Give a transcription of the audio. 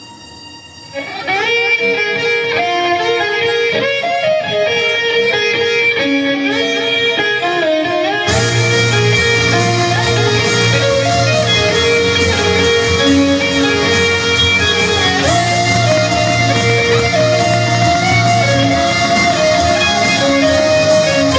(no speech)